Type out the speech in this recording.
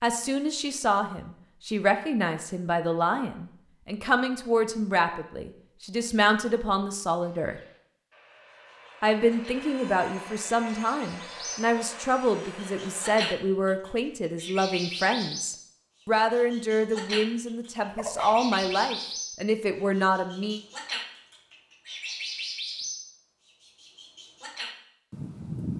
As soon as she saw him, she recognized him by the lion, and coming towards him rapidly, she dismounted upon the solid earth. I have been thinking about you for some time, and I was troubled because it was said that we were acquainted as loving friends. Rather endure the winds and the tempests all my life, and if it were not a me.